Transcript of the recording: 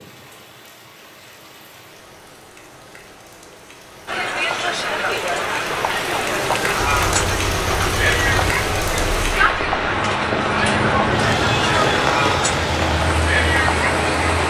(no speech)